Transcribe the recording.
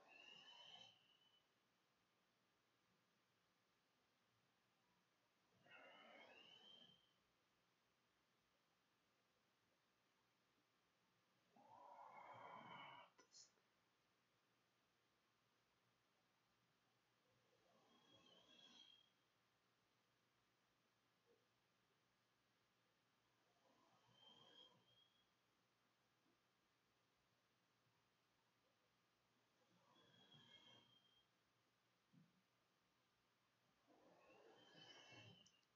(no speech)